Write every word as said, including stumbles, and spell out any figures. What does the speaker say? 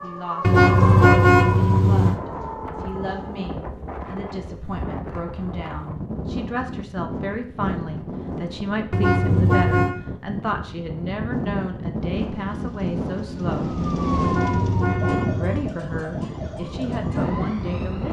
He lost his baby he loved, as he loved me, and the disappointment broke him down. She dressed herself very finely, that she might please him the better, and thought she had never known a day pass away so slow. It wasn't ready for her, if she had but one day to live.